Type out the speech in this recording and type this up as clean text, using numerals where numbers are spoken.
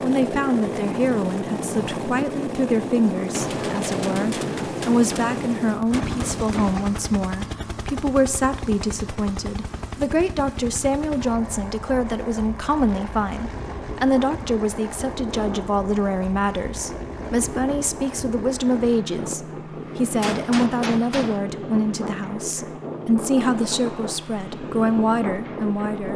when they found that their heroine had slipped quietly through their fingers, as it were, and was back in her own peaceful home once more, people were sadly disappointed. The great Dr. Samuel Johnson declared that it was uncommonly fine, and the doctor was the accepted judge of all literary matters. "Miss Bunny speaks with the wisdom of ages," he said, and without another word went into the house. And see how the circle spread, growing wider and wider.